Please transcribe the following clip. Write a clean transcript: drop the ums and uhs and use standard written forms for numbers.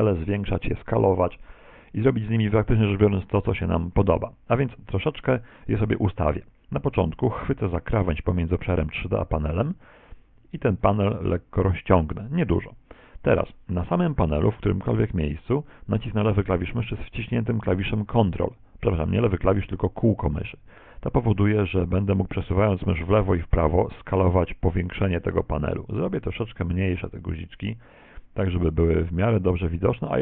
zwiększać je, skalować i zrobić z nimi praktycznie rzecz biorąc to, co się nam podoba. A więc troszeczkę je sobie ustawię. Na początku chwycę za krawędź pomiędzy obszarem 3D a panelem i ten panel lekko rozciągnę, niedużo. Teraz na samym panelu, w którymkolwiek miejscu, nacisnę lewy klawisz myszy z wciśniętym klawiszem Ctrl. Przepraszam, nie lewy klawisz, tylko kółko myszy. To powoduje, że będę mógł przesuwając mysz w lewo i w prawo skalować powiększenie tego panelu. Zrobię troszeczkę mniejsze te guziczki, tak żeby były w miarę dobrze widoczne,